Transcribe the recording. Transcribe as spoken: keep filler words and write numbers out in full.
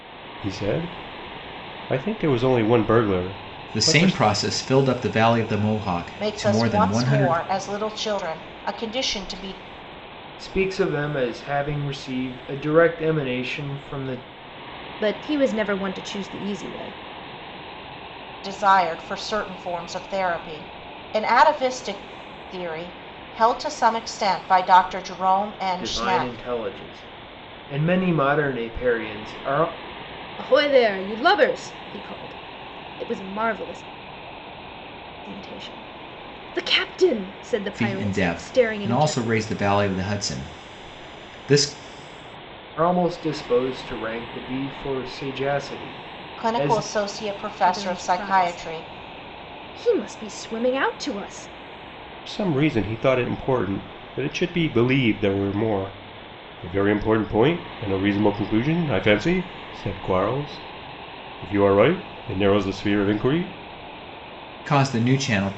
he said. I think there was only one burglar. The same process filled up the valley of the Mohawk to more than one hundred. Makes us once more as little children, a condition to be. Speaks of them as having received a direct emanation from the. But he was never one to choose the easy way. Desired for certain forms of therapy. An atavistic theory held to some extent by Doctor Jerome and Divine Schneck. Intelligence. And many modern Aparians are. Ahoy there, you lovers, he called. It was a marvelous invitation. The captain, said the pirates, staring at and also raised the valley of the Hudson. This are almost disposed to rank the B for sagacity. Clinical As associate professor of psychiatry. He must be swimming out to us. For some reason he thought it important that it should be believed there were more. A very important point, and a reasonable conclusion, I fancy, said Quarles. If you are right, it narrows the sphere of inquiry. Caused the new channel